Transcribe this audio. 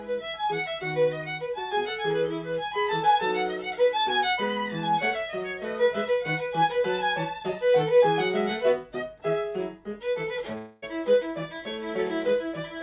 (no speech)